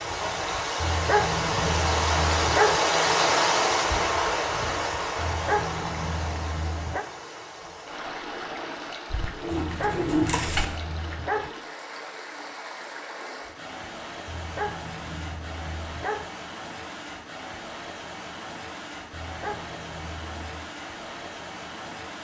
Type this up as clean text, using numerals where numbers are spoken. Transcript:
(no speech)